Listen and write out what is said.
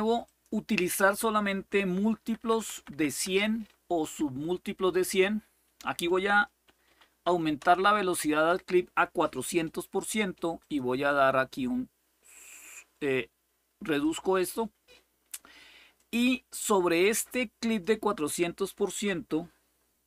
utilizar solamente múltiplos de 100 o submúltiplos de 100. Aquí voy a aumentar la velocidad al clip a 400% y voy a dar aquí un reduzco esto, y sobre este clip de 400%